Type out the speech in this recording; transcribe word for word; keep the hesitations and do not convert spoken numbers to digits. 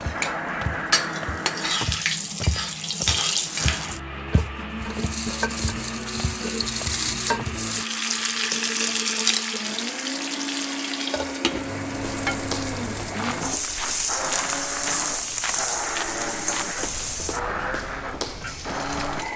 (no speech)